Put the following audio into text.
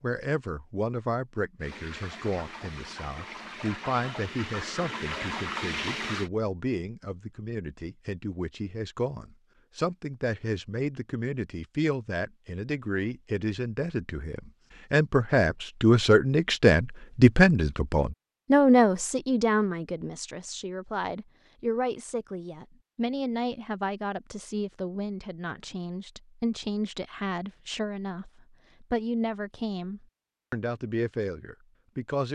Wherever one of our brickmakers has gone in the South, we find that he has something to contribute to the well-being of the community into which he has gone, something that has made the community feel that, in a degree, it is indebted to him, and perhaps, to a certain extent, dependent upon. No, sit you down, my good mistress, she replied. You're right sickly yet. Many a night have I got up to see if the wind had not changed, and changed it had, sure enough. But you never came. It turned out to be a failure, because